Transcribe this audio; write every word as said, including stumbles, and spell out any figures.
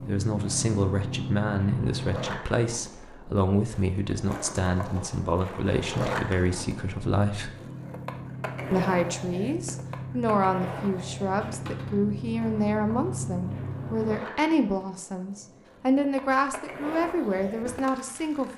There is not a single wretched man in this wretched place, along with me, who does not stand in symbolic relation to the very secret of life. The high trees, nor on the few shrubs that grew here and there amongst them, were there any blossoms, and in the grass that grew everywhere there was not a single